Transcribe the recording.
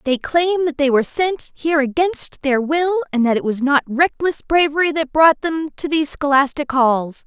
They claim that they were sent here against their will and that it was not reckless bravery that brought them to these scholastic halls.